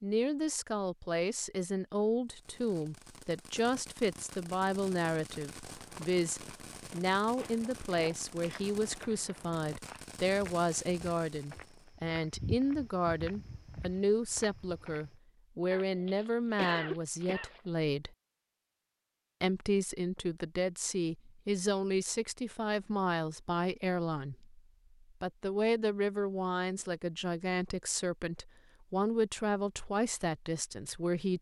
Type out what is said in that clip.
Near the skull place is an old tomb that just fits the Bible narrative, viz., now in the place where he was crucified there was a garden, and in the garden a new sepulchre, wherein never man was yet laid. Empties into the Dead Sea is only 65 miles by airline. But the way the river winds like a gigantic serpent, one would travel twice that distance were he